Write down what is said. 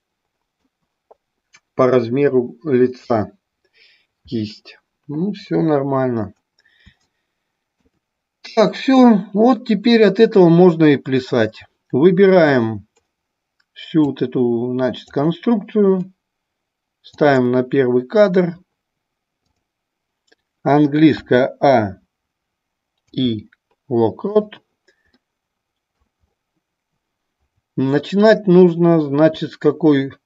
по размеру лица кисть. Ну, все нормально. Так, все. Вот теперь от этого можно и плясать. Выбираем всю вот эту, значит, конструкцию. Ставим на первый кадр. Английская А и локрот. Начинать нужно, значит, с какой